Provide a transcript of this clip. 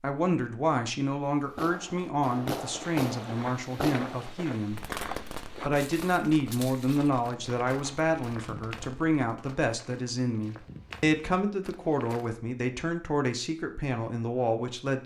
I wondered why she no longer urged me on with the strains of the martial hymn of Helium. But I did not need more than the knowledge that I was battling for her to bring out the best that is in me. They had come into the corridor with me. They turned toward a secret panel in the wall which led